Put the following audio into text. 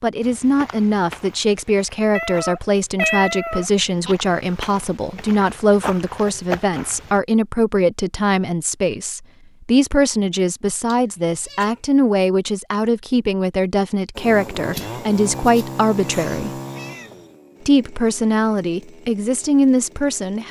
But it is not enough that Shakespeare's characters are placed in tragic positions which are impossible, do not flow from the course of events, are inappropriate to time and space. These personages, besides this, act in a way which is out of keeping with their definite character and is quite arbitrary. Deep personality existing in this person